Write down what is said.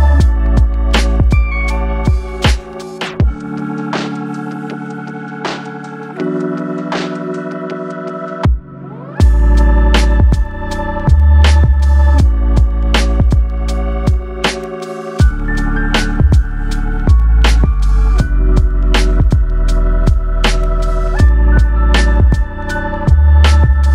(no speech)